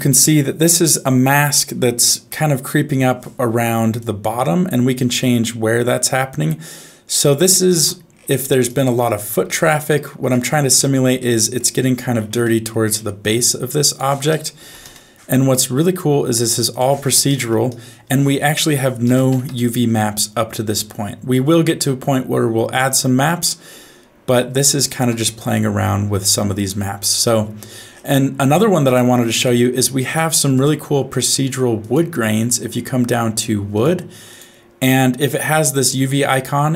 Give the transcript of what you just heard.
can see that this is a mask that's kind of creeping up around the bottom, and we can change where that's happening. So this is if there's been a lot of foot traffic. What I'm trying to simulate is it's getting kind of dirty towards the base of this object. And what's really cool is this is all procedural, and we actually have no UV maps up to this point. We will get to a point where we'll add some maps, but this is kind of just playing around with some of these maps. So, and another one that I wanted to show you is we have some really cool procedural wood grains if you come down to wood. And if it has this UV icon,